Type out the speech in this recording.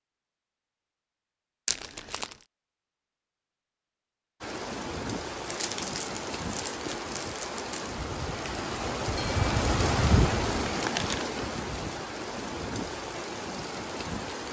(no speech)